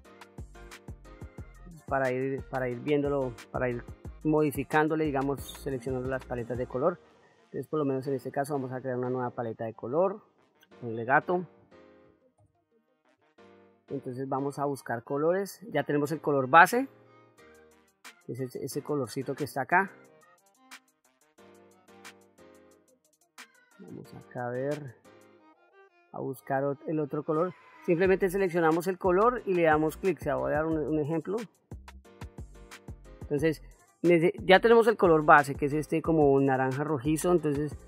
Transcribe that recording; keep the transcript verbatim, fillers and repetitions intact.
para ir, para ir viéndolo, para ir modificándole, digamos, seleccionando las paletas de color. Entonces, por lo menos en este caso vamos a crear una nueva paleta de color, un legato. Entonces vamos a buscar colores. Ya tenemos el color base, que es ese, ese colorcito que está acá. Vamos acá a ver, a buscar el otro color. Simplemente seleccionamos el color y le damos clic. Se voy a dar un, un ejemplo. Entonces ya tenemos el color base, que es este como naranja rojizo. Entonces